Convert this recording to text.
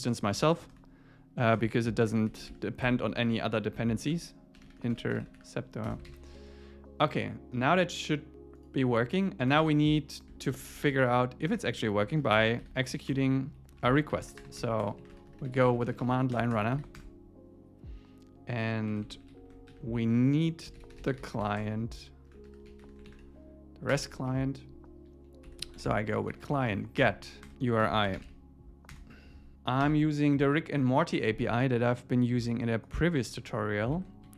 instance myself because it doesn't depend on any other dependencies. Interceptor. Okay, now that should be working, and now we need to figure out if it's actually working by executing a request. So we go with a command line runner, and we need the client, the REST client. So I go with client get URI. I'm using the Rick and Morty API that I've been using in a previous tutorial.